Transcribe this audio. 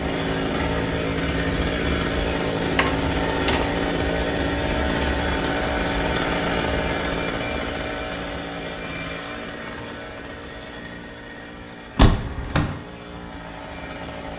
(no speech)